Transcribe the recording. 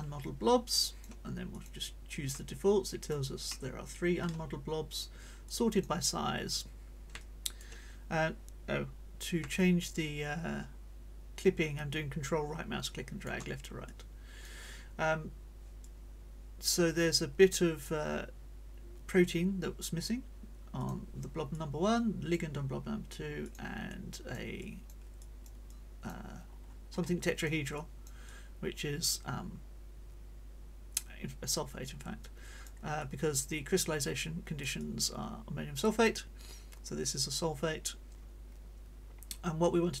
unmodeled blobs, and then we'll just choose the defaults. It tells us there are 3 unmodeled blobs sorted by size. To change the clipping, I'm doing Control right mouse click and drag left to right. So there's a bit of protein that was missing on the blob number 1, ligand on blob number 2, and a something tetrahedral, which is a sulfate in fact, because the crystallization conditions are ammonium sulfate, so this is a sulfate. And what we want to